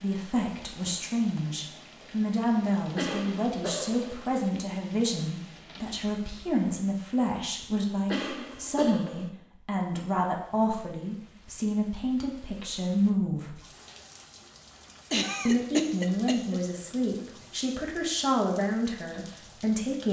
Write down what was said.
The effect was strange. Madame Behl was already so present to her vision that her appearance in the flesh was like suddenly, and rather awfully, seeing a painted picture move. In the evening, when he was asleep, she put her shawl around her, and taking